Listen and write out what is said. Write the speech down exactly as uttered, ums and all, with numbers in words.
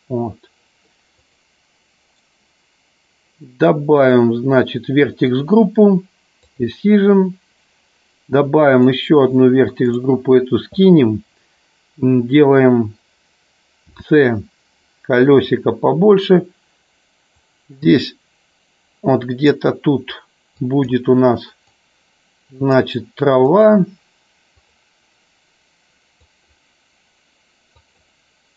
Вот. Добавим, значит, Vertex группу. Decision. Добавим еще одну Vertex группу, эту скинем. Делаем C колесико побольше. Здесь вот где-то тут будет у нас, значит, трава.